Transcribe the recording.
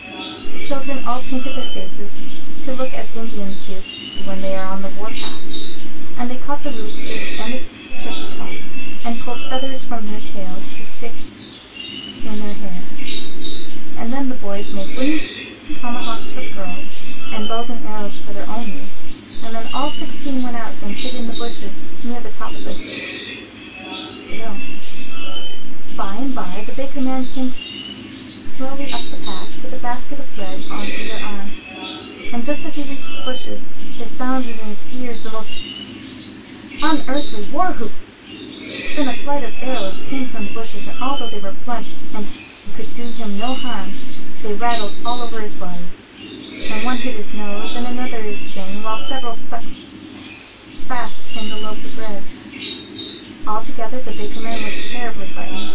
The children all painted their faces to look as Indians do when they are on the warpath, and they caught the roosters and the turkey cock, and pulled feathers from their tails to stick in their hair. And then the boys made wooden tomahawks for the girls, and bows and arrows for their own use, and then all 16 went out and hid in the bushes near the top of the hill. By and by the baker man came slowly up the path with a basket of bread on either arm, and just as he reached the bushes, there sounded in his ears the most unearthly war-whoop. Then a flight of arrows came from the bushes, and although they were blunt and could do him no harm, they rattled all over his body, and one hit his nose and another his chin, while several stuck fast in the loaves of bread. Altogether the baker man was terribly frightened.